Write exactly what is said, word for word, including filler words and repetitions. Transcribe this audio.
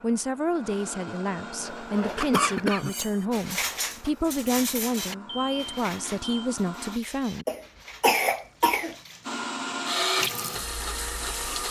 When several days had elapsed and the prince did not return home, people began to wonder why it was that he was not to be found.